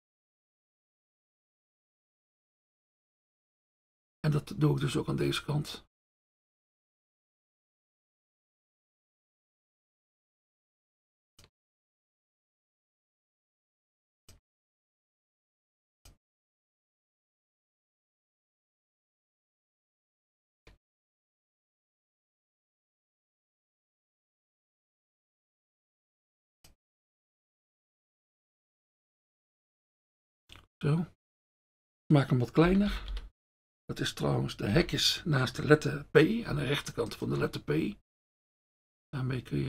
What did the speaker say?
En dat doe ik dus ook aan deze kant. Zo. Maak hem wat kleiner. Dat is trouwens de hekjes naast de letter P, aan de rechterkant van de letter P. Daarmee kun je